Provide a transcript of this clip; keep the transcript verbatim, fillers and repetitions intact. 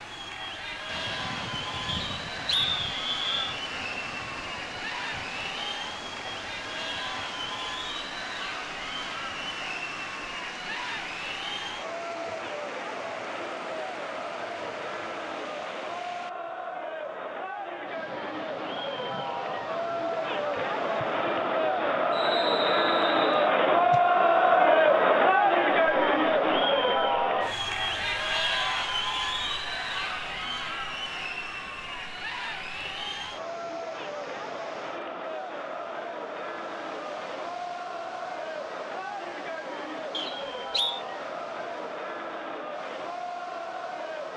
(no speech)